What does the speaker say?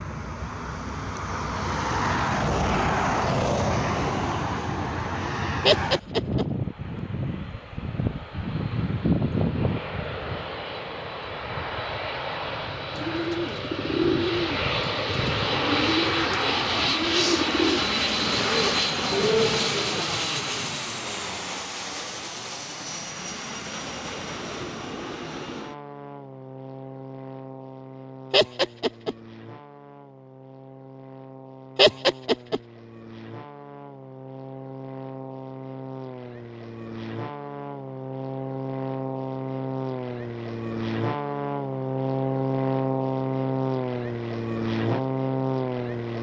(no speech)